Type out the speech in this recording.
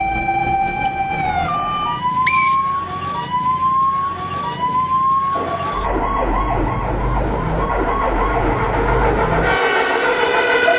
(no speech)